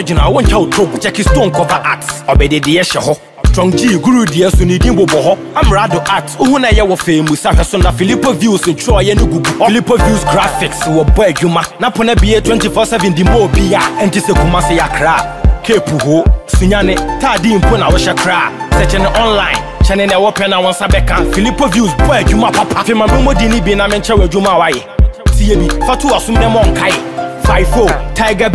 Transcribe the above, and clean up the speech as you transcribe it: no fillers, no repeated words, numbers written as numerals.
Jina won cha utobu Jackie Stone cover acts obede de ye hye ho Strong G guru de so ni din bobo ho Amrado acts uhuna ye wo famous ahweso na Filippo views ntro ye no gugu Filippo views graphics wo boy adwuma na pona be 24/7 di mo bia enti se kuma se yakra kepu ho sunyane tadi mpo na wo shakra searching online chane na wo pena won sabeka Filippo views boy adwuma papa fe mabomodi ni bi na menche wadwuma waye tie bi fatu asum dem on kai 54 Tiger